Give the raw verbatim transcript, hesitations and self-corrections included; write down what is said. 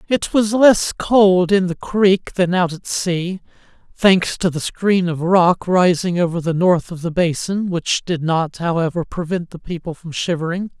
It was less cold in the creek than out at sea, thanks to the screen of rock rising over the north of the basin, which did not, however, prevent the people from shivering.